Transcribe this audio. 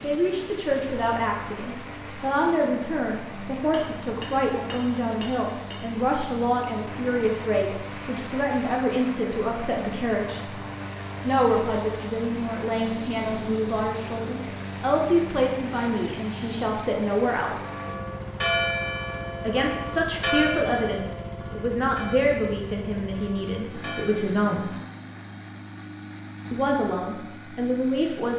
They reached the church without accident, but on their return, the horses took fright at going down the hill and rushed along at a furious rate, which threatened every instant to upset the carriage. "No," replied Mr. Dinsmore, laying his hand on his new daughter's shoulder. "Elsie's place is by me, and she shall sit nowhere else." Against such fearful evidence, it was not their belief in him that he needed, it was his own. He was alone, and the relief was